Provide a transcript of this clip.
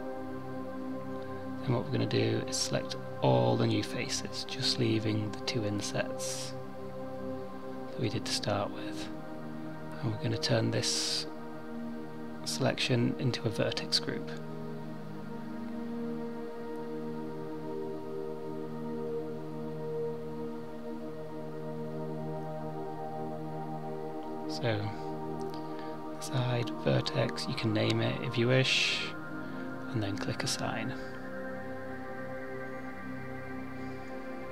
Then what we're going to do is select all the new faces, just leaving the 2 insets that we did to start with. And we're going to turn this selection into a vertex group. So, aside vertex, you can name it if you wish, and then click assign.